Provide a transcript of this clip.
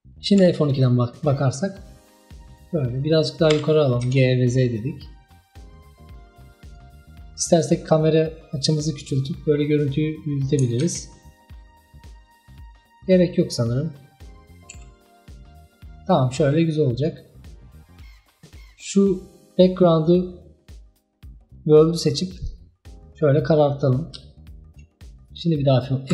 Şimdi F12'den bakarsak böyle birazcık daha yukarı alalım. G ve Z dedik. İstersek kamera açımızı küçültüp böyle görüntüyü büyütebiliriz. Gerek yok sanırım. Tamam, şöyle güzel olacak. Şu background'u world'u seçip şöyle karartalım. Şimdi bir daha